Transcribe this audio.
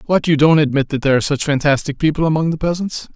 What, you don't admit that there are such fantastic people among the peasants?